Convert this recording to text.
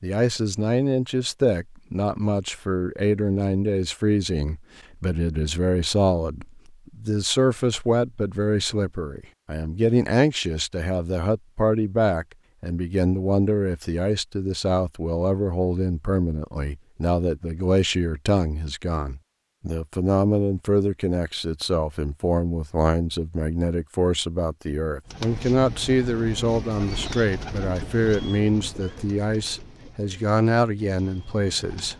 The ice is 9 inches thick, not much for 8 or 9 days freezing, but it is very solid. The surface wet but very slippery. I am getting anxious to have the hut party back and begin to wonder if the ice to the south will ever hold in permanently now that the glacier tongue has gone. The phenomenon further connects itself in form with lines of magnetic force about the Earth. One cannot see the result on the strait, but I fear it means that the ice has gone out again in places.